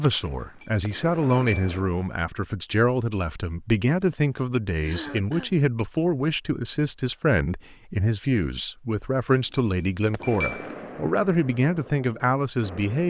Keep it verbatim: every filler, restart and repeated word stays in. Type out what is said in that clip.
Vavasor, as he sat alone in his room after Fitzgerald had left him, began to think of the days in which he had before wished to assist his friend in his views with reference to Lady Glencora. Or rather, he began to think of Alice's behavior